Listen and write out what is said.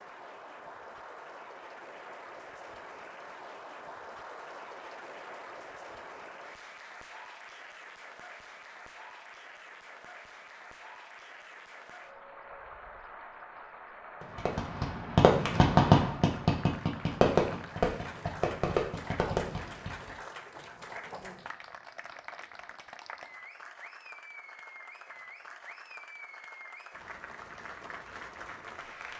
(no speech)